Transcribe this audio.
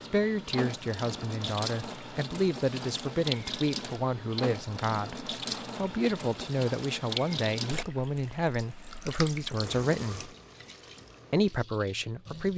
Spare your tears, dear husband and daughter, and believe that it is forbidden to weep for one who lives in God. How beautiful to know that we shall one day meet the woman in heaven of whom these words are written! Any preparation or previous